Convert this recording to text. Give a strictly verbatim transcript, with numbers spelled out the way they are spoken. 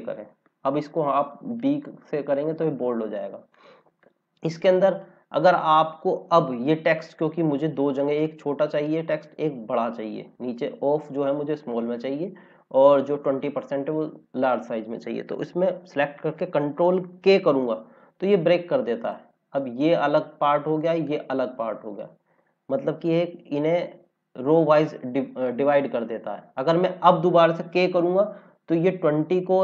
करें। अब इसको आप बी से करेंगे तो ये बोल्ड हो जाएगा। इसके अंदर अगर आपको अब ये टेक्स्ट, क्योंकि मुझे दो जगह, एक छोटा चाहिए टेक्स्ट, एक बड़ा चाहिए, नीचे ऑफ जो है मुझे स्मॉल में चाहिए और जो ट्वेंटी परसेंट है वो लार्ज साइज में चाहिए, तो इसमें सेलेक्ट करके कंट्रोल के करूंगा तो ये ब्रेक कर देता है। अब ये अलग पार्ट हो गया, ये अलग पार्ट हो गया, मतलब कि एक इन्हें रो वाइज डिवाइड कर देता है। अगर मैं अब दोबारा से के करूंगा तो ये ट्वेंटी को